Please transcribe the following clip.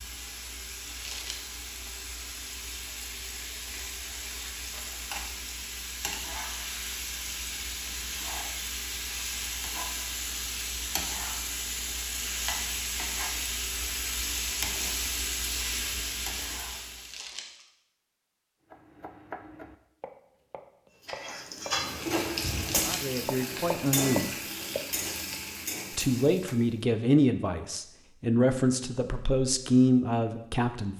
They appeared quite unmoved. Too late for me to give any advice in reference to the proposed scheme of Captain